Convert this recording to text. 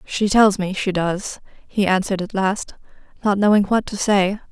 She tells me she does, he answered at last, not knowing what to say.